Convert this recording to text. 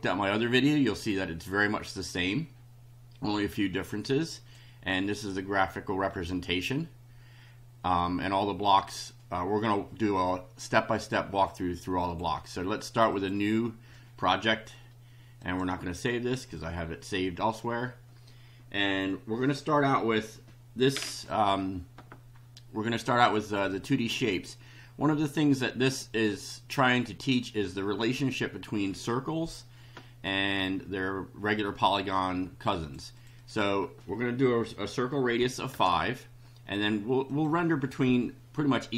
At my other video, you'll see that it's very much the same, only a few differences, and this is a graphical representation. And all the blocks, we're going to do a step-by-step walkthrough through all the blocks. So let's start with a new project, and we're not going to save this because I have it saved elsewhere. And we're going to start out with this. We're going to start out with the 2D shapes. One of the things that this is trying to teach is the relationship between circles and their regular polygon cousins. So we're going to do a circle radius of 5, and then we'll render between pretty much